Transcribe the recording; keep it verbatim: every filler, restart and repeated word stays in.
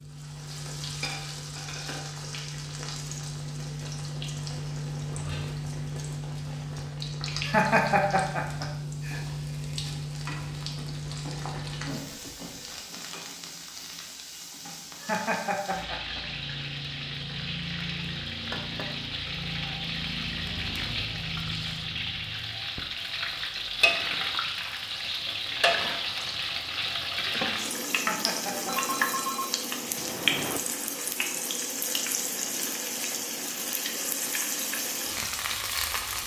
(no speech)